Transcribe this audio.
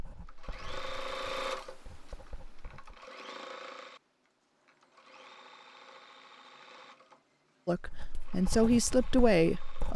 Look, and so he slipped away,